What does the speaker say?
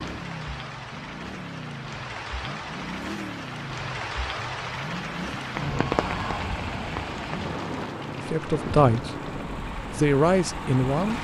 Effect of tides. They rise in one